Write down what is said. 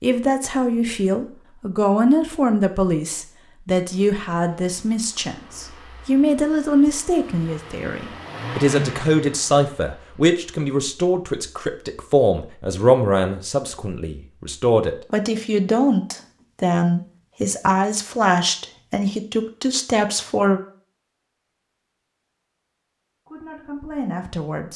If that's how you feel, go and inform the police that you had this mischance. You made a little mistake in your theory. It is a decoded cipher, which can be restored to its cryptic form, as Romran subsequently restored it. But if you don't, then his eyes flashed and he took 2 steps forward. Could not complain afterwards.